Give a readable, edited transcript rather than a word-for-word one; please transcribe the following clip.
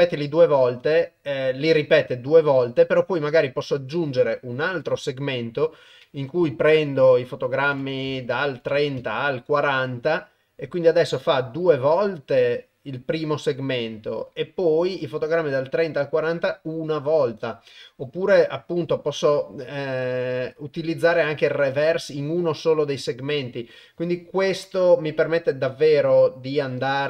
ripetili 2 volte, li ripete 2 volte, però poi magari posso aggiungere un altro segmento in cui prendo i fotogrammi dal 30 al 40 e quindi adesso fa 2 volte il primo segmento e poi i fotogrammi dal 30 al 40 una volta. Oppure appunto posso utilizzare anche il reverse in uno solo dei segmenti, quindi questo mi permette davvero di andare